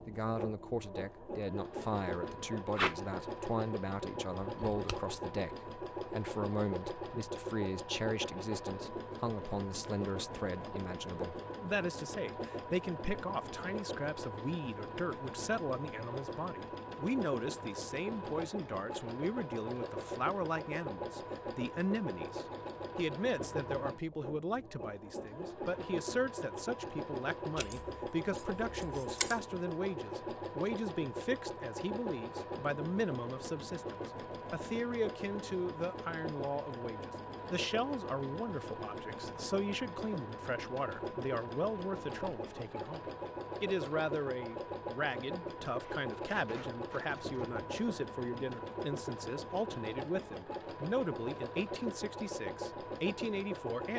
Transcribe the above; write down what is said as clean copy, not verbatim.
The guard on the quarterdeck dared not fire at the two bodies that, twined about each other, rolled across the deck, and for a moment Mr. Frere's cherished existence hung upon the slenderest thread imaginable. That is to say, they can pick off tiny scraps of weed or dirt which settle on the animal's body. We noticed these same poison darts when we were dealing with the flower-like animals, the anemones. He admits that there are people who would like to buy these things, but he asserts that such people lack money because production grows faster than wages being fixed, as he believes, by the minimum of subsistence, a theory akin to the iron law of wages. The shells are wonderful objects, so you should clean them in fresh water. They are well worth the trouble of taking home. It is rather a ragged, tough kind of cabbage, and perhaps you would not choose it for your dinner. Instances alternated with them, notably in 1866, 1884, and